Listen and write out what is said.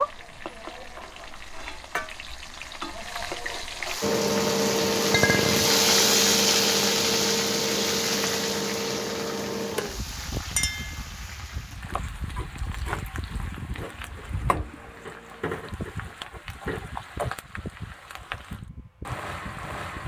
(no speech)